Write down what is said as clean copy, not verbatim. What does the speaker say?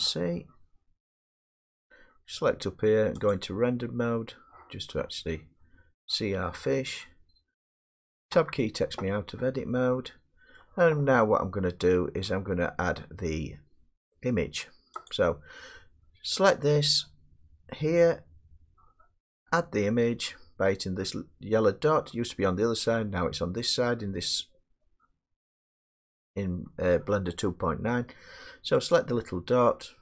see. Select up here, go into rendered mode just to actually see our fish. Tab key takes me out of edit mode, and now what I'm going to do is I'm going to add the image. So select this here, add the image by hitting this yellow dot. It used to be on the other side, now it's on this side in Blender 2.9. So select the little dot,